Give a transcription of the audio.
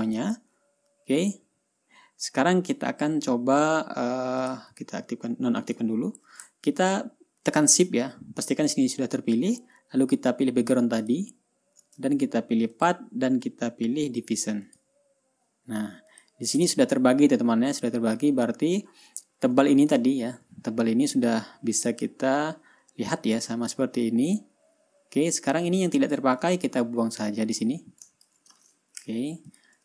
Oke. Sekarang kita akan coba kita nonaktifkan dulu. Kita tekan Shift ya. Pastikan sini sudah terpilih. Lalu kita pilih background tadi dan kita pilih path dan kita pilih division. Nah, di sini sudah terbagi teman-teman ya, sudah terbagi, berarti tebal ini tadi ya. Tebal ini sudah bisa kita lihat ya, sama seperti ini. Oke, sekarang ini yang tidak terpakai kita buang saja di sini. Oke.